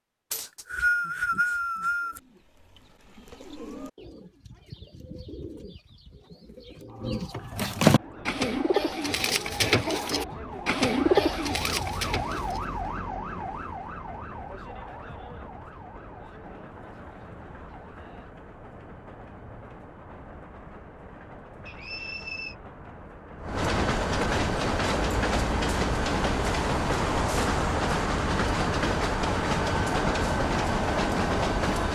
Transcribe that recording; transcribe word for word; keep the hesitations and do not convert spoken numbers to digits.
(no speech)